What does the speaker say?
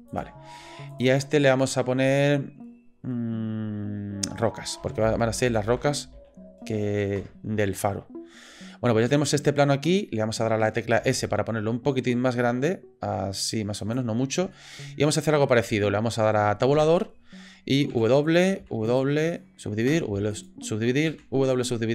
Vale. Y a este le vamos a poner rocas, porque van a ser las rocas del faro. Bueno, pues ya tenemos este plano aquí. Le vamos a dar a la tecla S para ponerlo un poquitín más grande, así más o menos, no mucho. Y vamos a hacer algo parecido. Le vamos a dar a tabulador y W, subdividir, W, subdividir, W, subdividir.